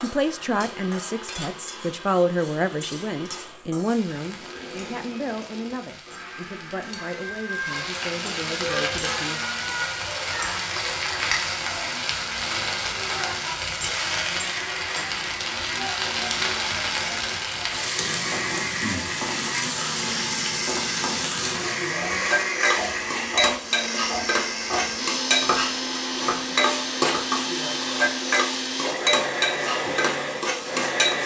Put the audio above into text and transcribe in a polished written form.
He placed Trot and her 6 pets, which followed her wherever she went, in one room, and Cap'n Bill in another, and took Button-Bright away with him to show the boy the way to the king's.